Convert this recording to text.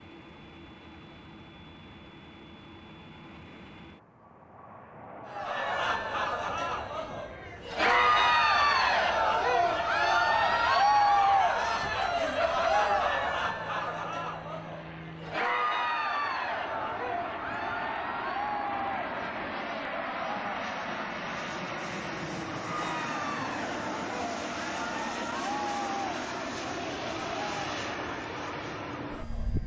(no speech)